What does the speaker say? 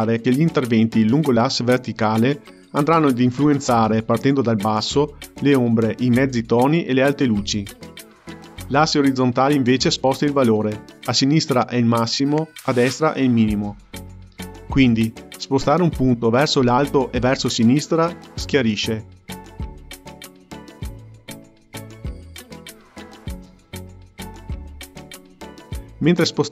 che gli interventi lungo l'asse verticale andranno ad influenzare, partendo dal basso, le ombre, i mezzi toni e le alte luci. L'asse orizzontale invece sposta il valore, a sinistra è il massimo, a destra è il minimo. Quindi, spostare un punto verso l'alto e verso sinistra schiarisce. Mentre spostare